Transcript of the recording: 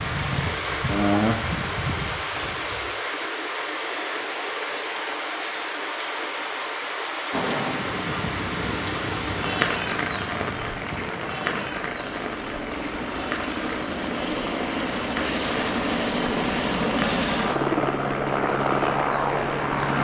(no speech)